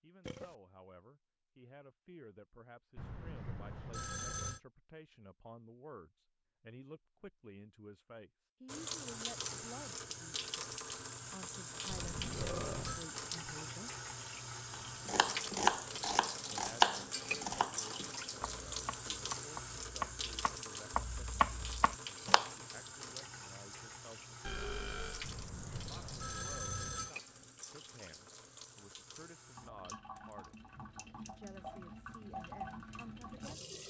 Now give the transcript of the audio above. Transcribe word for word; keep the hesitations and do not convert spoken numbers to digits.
Even so, however, he had a fear that perhaps his friend might place another interpretation upon the words, and he looked quickly into his face. "He usually lets blood speak," answered Tyler with great composure. But as he stood before his brother, he had forced himself to remember that substitution until he actually recognized himself before it. The monarch arose and stopped, shook hands, and with a courteous nod departed. "Jealousy of C and M comes up again?"